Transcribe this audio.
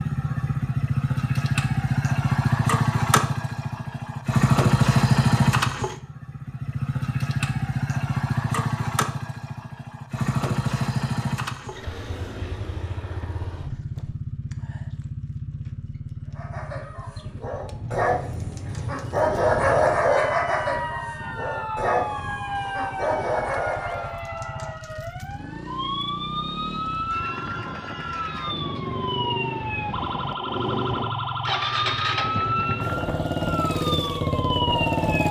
(no speech)